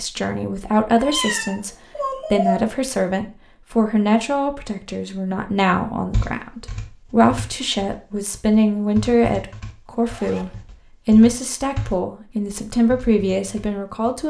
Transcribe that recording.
journey without other assistance than that of her servant, for her natural protectors were not now on the ground. Ralph Touchet was spending winter at Corfu, and Mrs. Stackpole, in the September previous, had been recalled to